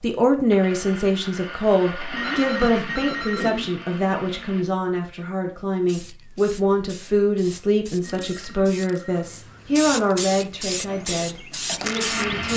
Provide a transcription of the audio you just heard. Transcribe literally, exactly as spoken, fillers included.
The ordinary sensations of cold give but a faint conception of that which comes on after hard climbing, with want of food and sleep and such exposure as this. Here on our red trachyte bed, in the canteen